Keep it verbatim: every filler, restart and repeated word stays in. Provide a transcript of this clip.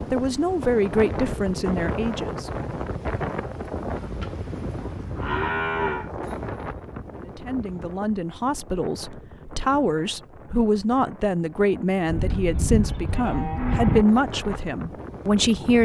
There was no very great difference in their ages. Attending the London hospitals, Towers, who was not then the great man that he had since become, had been much with him. When she hears